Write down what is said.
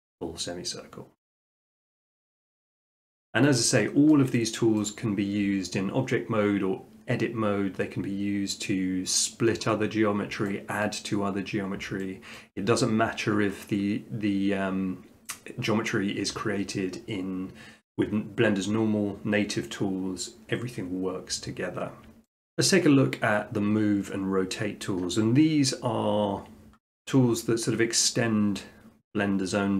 full semicircle. And as I say, all of these tools can be used in object mode or edit mode. They can be used to split other geometry, add to other geometry. It doesn't matter if the geometry is created with Blender's normal native tools. Everything works together. Let's take a look at the move and rotate tools, and these are tools that sort of extend Blender's own